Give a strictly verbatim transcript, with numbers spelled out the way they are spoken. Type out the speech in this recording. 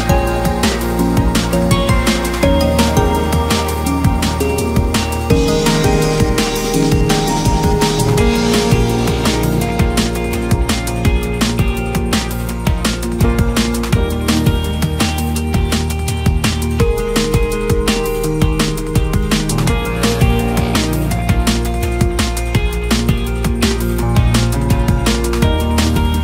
(no speech)